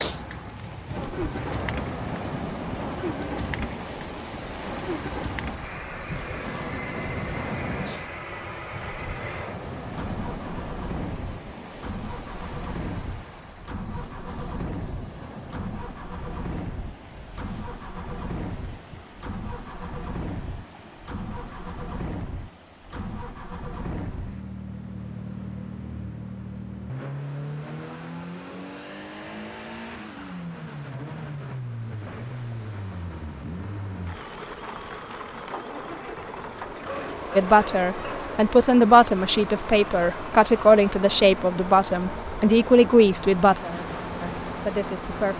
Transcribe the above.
With butter, and put on the bottom a sheet of paper, cut according to the shape of the bottom, and equally greased with butter. But this is superfluous.